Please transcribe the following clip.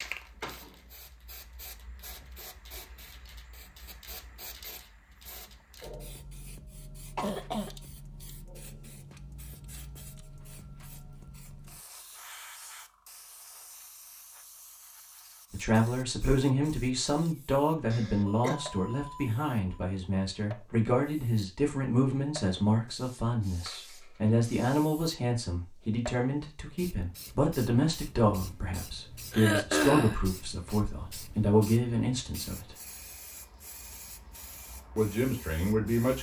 The traveler, supposing him to be some dog that had been lost or left behind by his master, regarded his different movements as marks of fondness, and as the animal was handsome, he determined to keep him. But the domestic dog, perhaps, gives stronger proofs of forethought, and I will give an instance of it. With Jim's training, we'd be much